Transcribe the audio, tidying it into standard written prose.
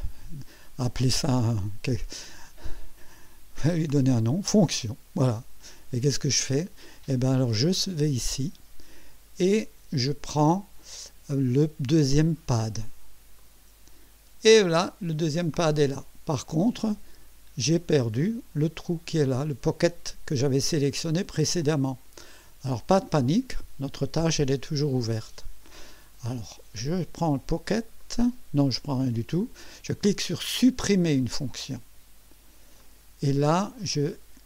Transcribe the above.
appeler ça, lui donner un nom, fonction, voilà. Et qu'est-ce que je fais? Eh bien alors je vais ici et je prends le deuxième pad. Et là, le deuxième pad est là. Par contre, j'ai perdu le trou qui est là, le pocket que j'avais sélectionné précédemment. Alors pas de panique, notre tâche elle est toujours ouverte. Alors je prends le pocket, non je prends rien du tout, je clique sur supprimer une fonction. Et là je